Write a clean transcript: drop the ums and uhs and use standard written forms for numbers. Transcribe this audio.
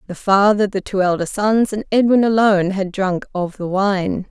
The father, the 2 elder sons, and Edwin alone had drunk of the wine.